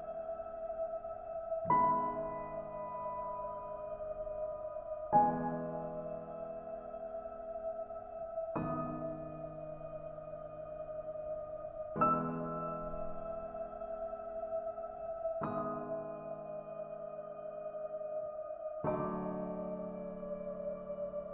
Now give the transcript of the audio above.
(no speech)